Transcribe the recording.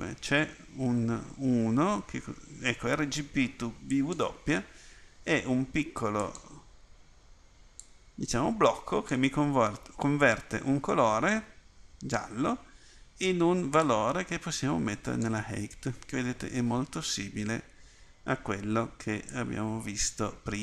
c'è un 1, ecco, RGB to BW, è un piccolo, diciamo, blocco che mi converte un colore giallo in un valore che possiamo mettere nella height, che vedete è molto simile a quello che abbiamo visto prima.